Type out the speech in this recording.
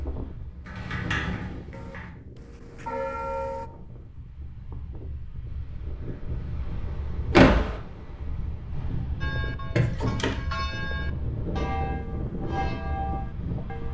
(no speech)